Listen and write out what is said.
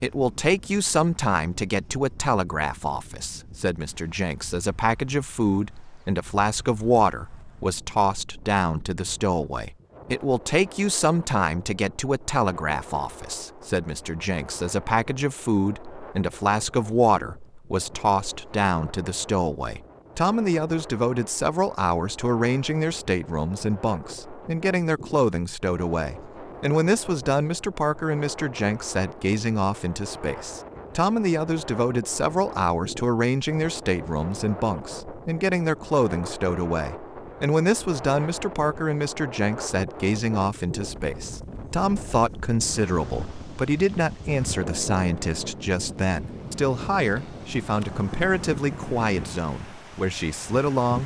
"It will take you some time to get to a telegraph office," said Mr. Jenks as a package of food and a flask of water was tossed down to the stowaway. "It will take you some time to get to a telegraph office," said Mr. Jenks as a package of food and a flask of water was tossed down to the stowaway. Tom and the others devoted several hours to arranging their staterooms and bunks and getting their clothing stowed away. And when this was done, Mr. Parker and Mr. Jenks sat gazing off into space. Tom and the others devoted several hours to arranging their staterooms and bunks and getting their clothing stowed away. And when this was done, Mr. Parker and Mr. Jenks sat gazing off into space. Tom thought considerable, but he did not answer the scientist just then. Still higher, she found a comparatively quiet zone, where she slid along